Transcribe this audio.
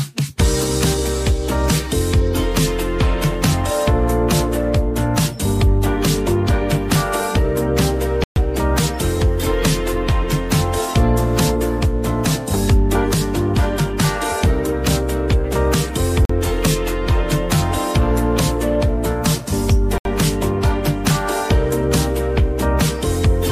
(no speech)